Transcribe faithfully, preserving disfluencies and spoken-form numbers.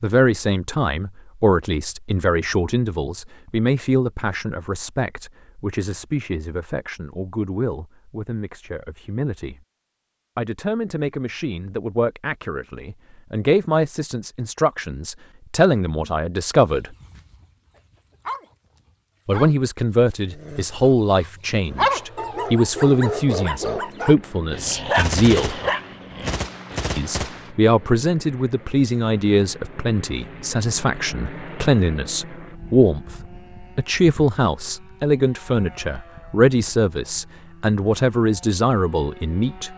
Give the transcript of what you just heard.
the very same time, or at least in very short intervals, we may feel the passion of respect, which is a species of affection or goodwill with a mixture of humility. I determined to make a machine that would work accurately and gave my assistants instructions telling them what I had discovered. But when he was converted, his whole life changed. He was full of enthusiasm, hopefulness, and zeal. We are presented with the pleasing ideas of plenty, satisfaction, cleanliness, warmth, a cheerful house, elegant furniture, ready service, and whatever is desirable in meat,